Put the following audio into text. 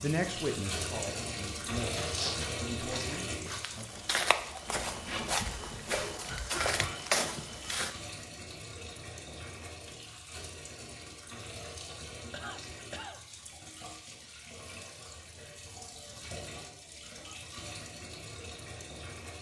The next witness called.